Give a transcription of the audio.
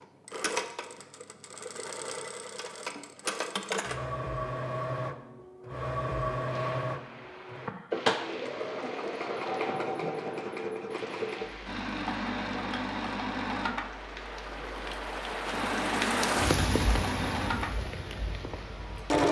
(no speech)